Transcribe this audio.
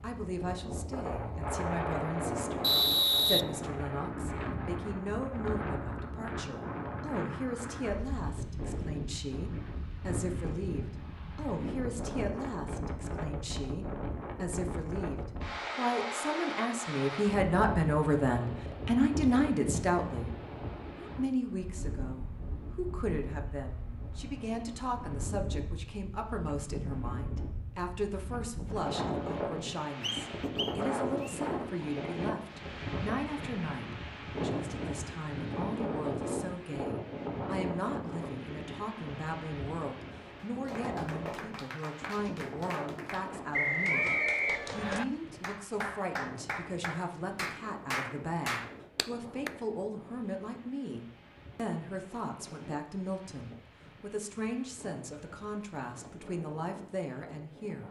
I believe I shall stay and see my brother and sister, said Mr. Lennox, making no movement of departure. Oh, here is tea at last, exclaimed she, as if relieved. Oh, here is tea at last, exclaimed she, as if relieved. Why, someone asked me if he had not been over then, and I denied it stoutly. Many weeks ago. Who could it have been? She began to talk on the subject which came uppermost in her mind, after the first flush of awkward shyness. It is a little sad for you to be left, night after night, just at this time when all the world is so gay. I am not living in a talking, babbling world, nor yet among people who are trying to worm facts out of me. You needn't look so frightened because you have let the cat out of the bag, to a faithful old hermit like me. Then her thoughts went back to Milton, with a strange sense of the contrast between the life there and here.